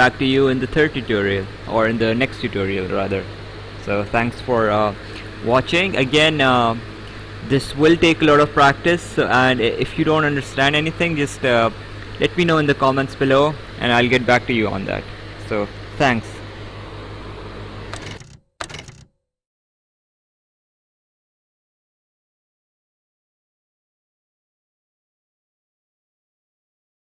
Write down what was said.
back to you in the third tutorial, or in the next tutorial rather. So thanks for watching. Again, this will take a lot of practice, and if you don't understand anything, just let me know in the comments below and I'll get back to you on that. So thanks.